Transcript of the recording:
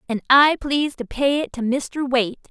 and I please to pay it to Mr. Waite.